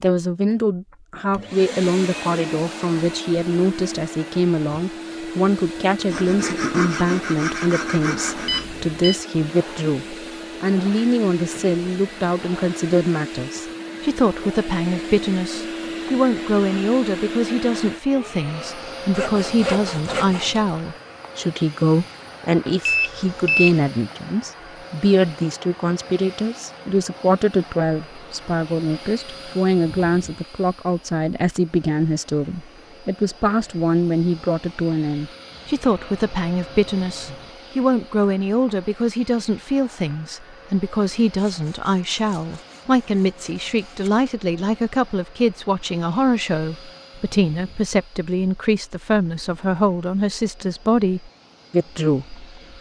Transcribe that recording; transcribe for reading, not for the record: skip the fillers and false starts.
There was a window halfway along the corridor from which he had noticed as he came along. One could catch a glimpse of the embankment on the Thames. To this he withdrew, and leaning on the sill, looked out and considered matters. She thought with a pang of bitterness, "He won't grow any older because he doesn't feel things, and because he doesn't, I shall." Should he go, and if he could gain admittance, beard these two conspirators? It was 11:15, Spargo noticed, throwing a glance at the clock outside as he began his story. It was past 1 when he brought it to an end. She thought with a pang of bitterness, "He won't grow any older because he doesn't feel things, and because he doesn't, I shall." Mike and Mitzi shrieked delightedly like a couple of kids watching a horror show. Bettina perceptibly increased the firmness of her hold on her sister's body. Withdrew,